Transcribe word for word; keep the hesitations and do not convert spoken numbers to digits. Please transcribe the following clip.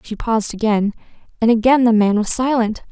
She paused again, and again the man was silent.